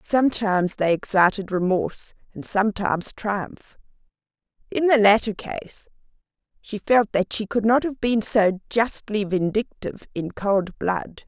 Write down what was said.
Sometimes they excited remorse and sometimes triumph. In the latter case, she felt that she could not have been so justly vindictive in cold blood.